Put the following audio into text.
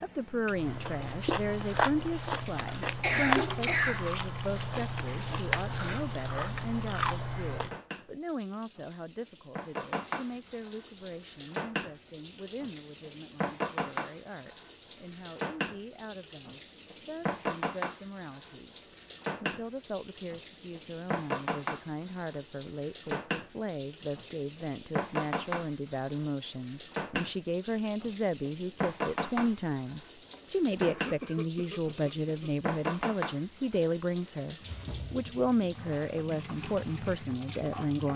Of the prurient trash, there is a plenteous supply, furnished by scribblers of both sexes who ought to know better and doubtless do, but knowing also how difficult it is to make their lucubrations interesting within the legitimate lines of literary art, and how easy out of them, thus incest immoralities. Matilda felt the tears suffuse her own eyes as the kind heart of her late faithful slave thus gave vent to its natural and devout emotions, and she gave her hand to Zebby, who kissed it 20 times. She may be expecting the usual budget of neighborhood intelligence he daily brings her, which will make her a less important personage at Llangorren.